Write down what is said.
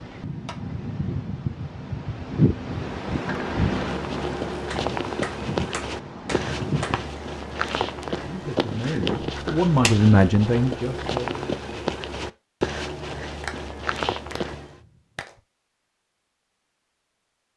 One might have imagined things just